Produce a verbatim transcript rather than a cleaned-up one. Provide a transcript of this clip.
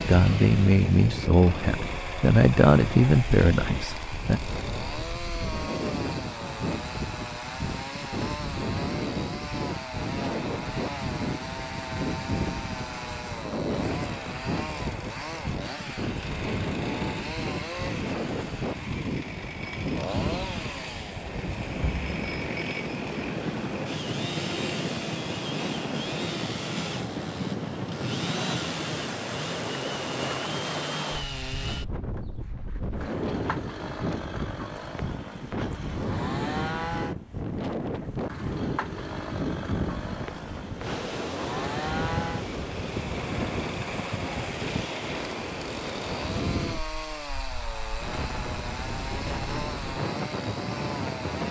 God, they made me so happy that I doubt if even Paradise